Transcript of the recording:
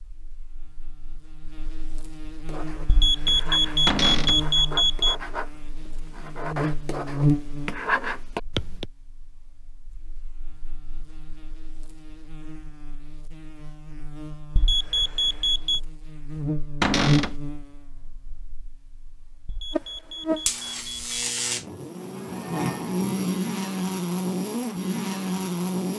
(no speech)